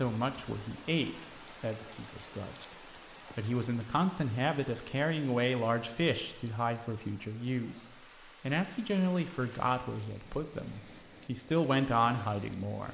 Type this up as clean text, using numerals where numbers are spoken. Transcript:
so much what he ate that he was grudged. But he was in the constant habit of carrying away large fish to hide for future use. And as he generally forgot where he had put them, he still went on hiding more.